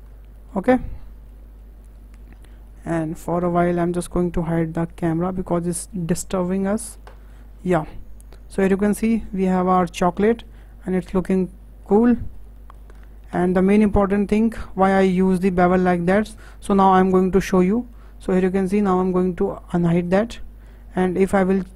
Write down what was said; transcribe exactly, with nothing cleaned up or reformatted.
Okay, and for a while I'm just going to hide the camera because it's disturbing us. Yeah, so here you can see we have our chocolate and it's looking cool. And the main important thing why I use the bevel like that, so now I'm going to show you. So here you can see now I'm going to unhide that, and if I will